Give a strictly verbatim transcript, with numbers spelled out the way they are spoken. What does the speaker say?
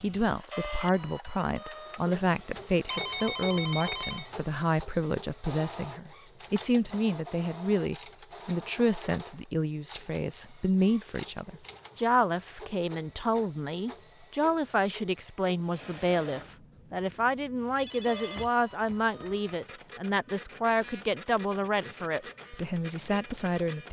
He dwelt with pardonable pride on the fact that fate had so early marked him for the high privilege of possessing her. It seemed to mean that they had really, in the truest sense of the ill-used phrase, been made for each other. Jolliffe came and told me. Jolliffe, I should explain, was the bailiff. That if I didn't like it as it was, I might leave it, and that the squire could get double the rent for it. The Henrys sat beside her in the